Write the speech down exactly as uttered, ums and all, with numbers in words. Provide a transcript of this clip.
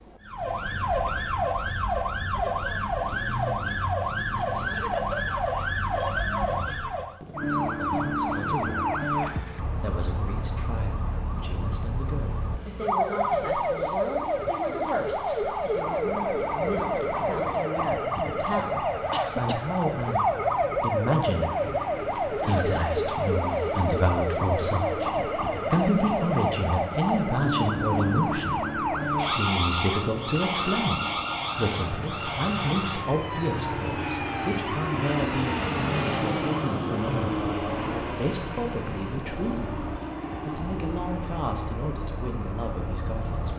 There was a great trial, which you must undergo. If they were not the best in the world, they were the worst. There was nothing little about your in the town. And how um, imaginary you danced known and devoured for such, can be the origin of any passion or emotion, seems difficult to explain. The simplest and most obvious cause which can there be assigned for any phenomenon is probably the true one, and to make a long fast in order to win the love of his guardian's